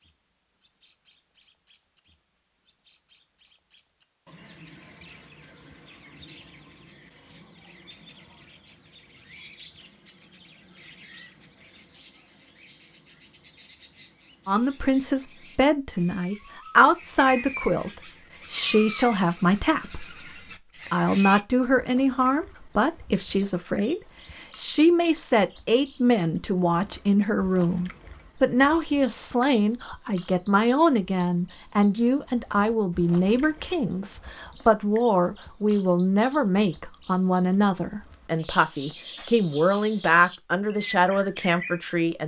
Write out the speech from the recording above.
On the prince's bed tonight, outside the quilt, she shall have my tap. I'll not do her any harm, but if she's afraid, she may set 8 men to watch in her room. But now he is slain, I get my own again, and you and I will be neighbour kings, but war we will never make on one another." And Puffy came whirling back under the shadow of the camphor tree, and